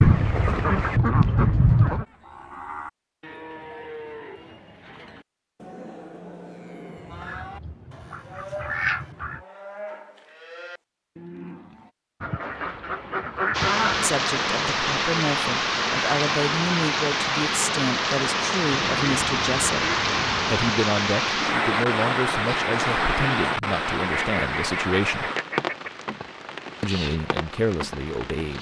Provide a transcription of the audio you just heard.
Subject of the proper method of elevating the Negro to the extent that is true of Mr. Jessup. Had he been on deck, he could no longer so much as have pretended not to understand the situation. Originally and carelessly obeyed.